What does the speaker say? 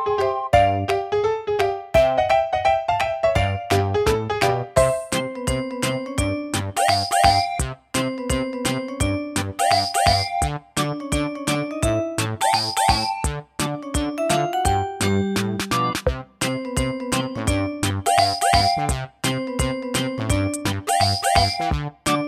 (no speech)